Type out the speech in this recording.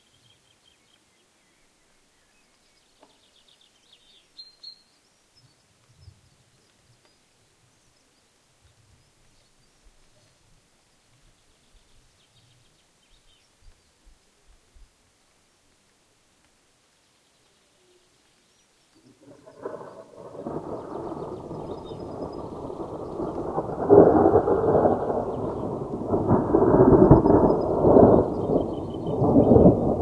(no speech)